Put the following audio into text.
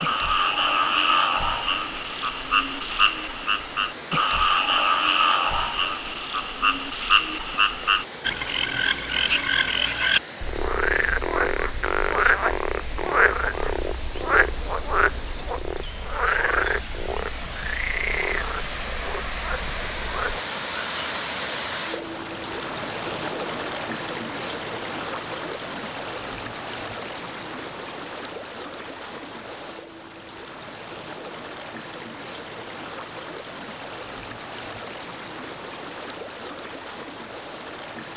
(no speech)